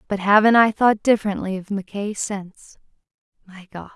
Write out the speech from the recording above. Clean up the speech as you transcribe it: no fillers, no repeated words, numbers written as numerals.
But haven't I thought differently of McKay since? My God.